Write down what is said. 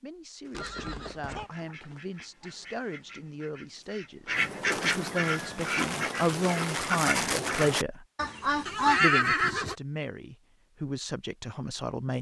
Many serious students are, I am convinced, discouraged in the early stages because they are expecting a wrong kind of pleasure. Living with his sister Mary, who was subject to homicidal mania.